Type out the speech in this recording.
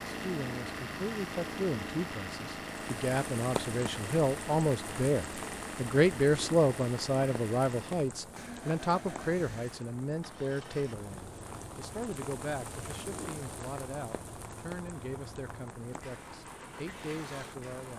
Skiing was completely cut through in 2 places. The gap in Observation Hill almost bare. A great bare slope on the side of Arrival Heights, and on top of Crater Heights an immense bare tableland. They started to go back, but the ship being blotted out, turned and gave us their company at breakfast. 8 days after our arrival.